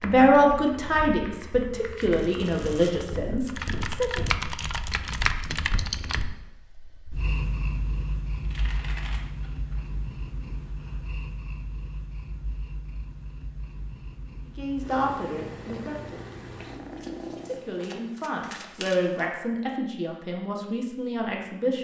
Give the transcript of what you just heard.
bearer of good tidings, particularly in a religious sense, such as... gazed after it, reflected. Particularly in France, where a waxen effigy of him was recently on exhibition.